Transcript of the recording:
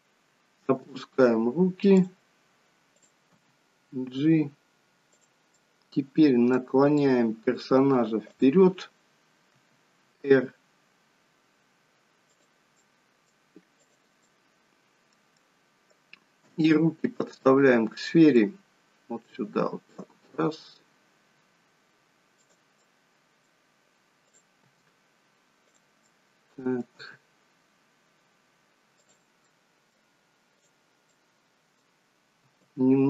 Опускаем руки. G. Теперь наклоняем персонажа вперед. R. И руки подставляем к сфере. Вот сюда. Вот так. Раз. Так. Немного